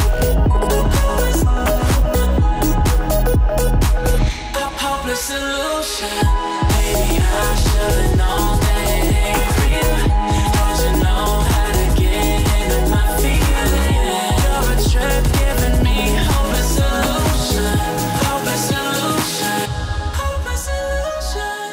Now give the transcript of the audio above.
(no speech)